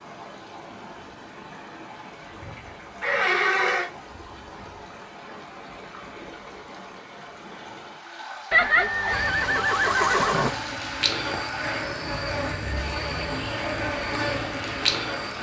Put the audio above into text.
(no speech)